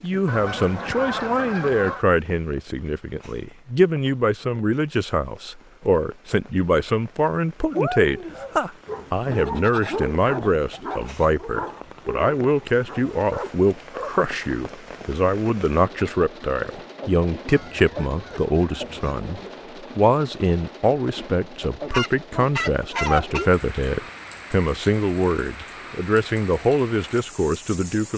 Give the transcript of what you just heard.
"You have some choice wine there," cried Henry significantly, "given you by some religious house, or sent you by some foreign potentate. Ha! I have nourished in my breast a viper, but I will cast you off, will crush you, as I would the noxious reptile." Young Tip Chipmunk, the oldest son, was in all respects a perfect contrast to Master Featherhead. Him a single word, addressing the whole of his discourse to the Duke of